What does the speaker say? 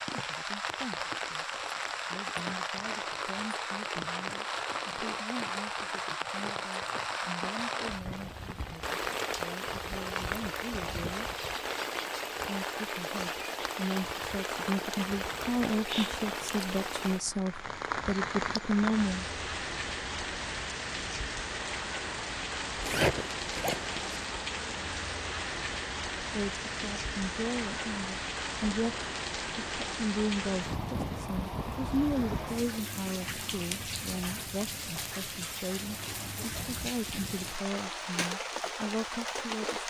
And then he felt significantly how often she had said that to herself, that it would happen no more. Wait, she tried to enjoy it, and yet she kept on doing both just the same. It was nearly the closing hour of school when, dressed and freshly shaven, she stepped out into the pale afternoon and walked up towards the